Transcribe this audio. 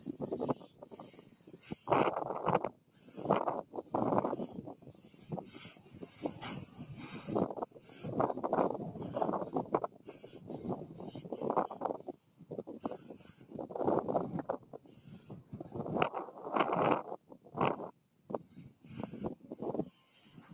(no speech)